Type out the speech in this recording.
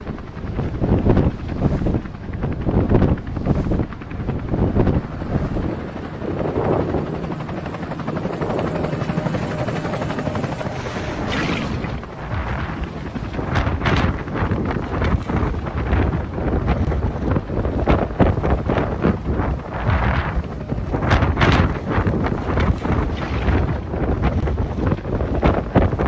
(no speech)